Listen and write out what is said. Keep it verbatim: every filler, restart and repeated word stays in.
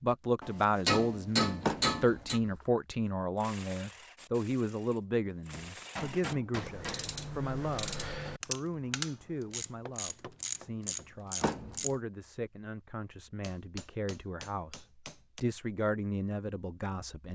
Buck looked about as old as me, thirteen or fourteen or along there, though he was a little bigger than me. Forgive me, Grusha, for my love, for ruining you too with my love. Scene at the trial. Ordered the sick and unconscious man to be carried to her house, disregarding the inevitable gossip and